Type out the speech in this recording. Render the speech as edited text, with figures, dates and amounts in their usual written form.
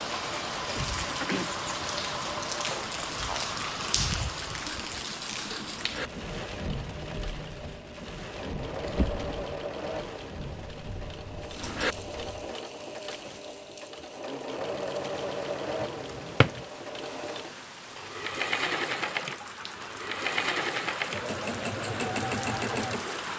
(no speech)